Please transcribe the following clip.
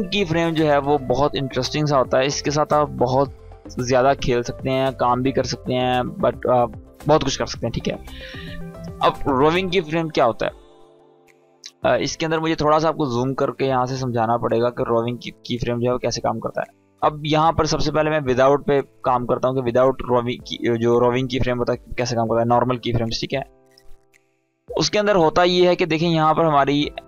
की फ्रेम जो है वो बहुत इंटरेस्टिंग सा होता है। इसके साथ आप बहुत ज़्यादा खेल सकते हैं, काम भी कर सकते हैं, बट बहुत कुछ कर सकते हैं, ठीक है। अब रोविंग की फ्रेम क्या होता है, इसके अंदर मुझे थोड़ा सा आपको जूम करके यहाँ से समझाना पड़ेगा कि रोविंग की फ्रेम जो है वो कैसे काम करता है। अब यहाँ पर सबसे पहले मैं विदाउट पे काम करता हूँ कि विदाउट रोविंग की फ्रेम होता है कैसे काम करता है, नॉर्मल की फ्रेम, ठीक है। उसके अंदर होता ये है कि देखें यहाँ पर हमारी